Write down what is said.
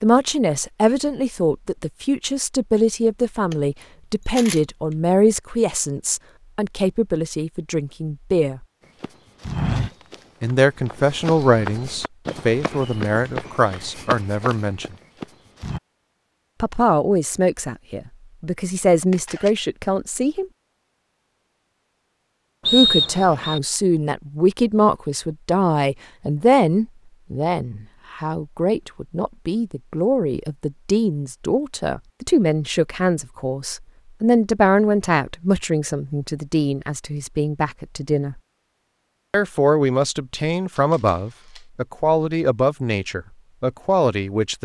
The Marchioness evidently thought that the future stability of the family depended on Mary's quiescence and capability for drinking beer. In their confessional writings, faith or the merit of Christ are never mentioned. Papa always smokes out here, because he says Mr. Groschut can't see him. Who could tell how soon that wicked Marquis would die, and then, how great would not be the glory of the Dean's daughter? The two men shook hands, of course, and then De Baron went out, muttering something to the Dean as to his being back to dinner. Therefore we must obtain from above a quality above nature, a quality which